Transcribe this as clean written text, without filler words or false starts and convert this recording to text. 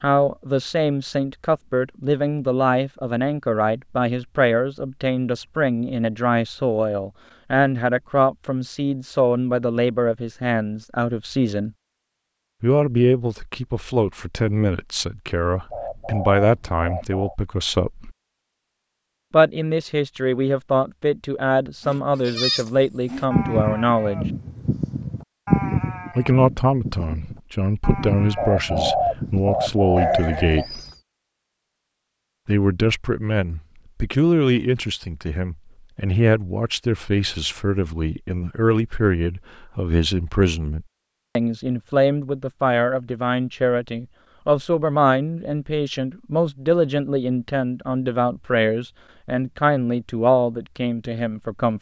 how the same St. Cuthbert, living the life of an anchorite, by his prayers obtained a spring in a dry soil, and had a crop from seed sown by the labor of his hands out of season. "We ought to be able to keep afloat for 10 minutes," said Kara, "and by that time they will pick us up." But in this history we have thought fit to add some others which have lately come to our knowledge. Like an automaton, John put down his brushes and walked slowly to the gate. They were desperate men, peculiarly interesting to him, and he had watched their faces furtively in the early period of his imprisonment. Inflamed with the fire of divine charity, of sober mind and patient, most diligently intent on devout prayers, and kindly to all that came to him for comfort.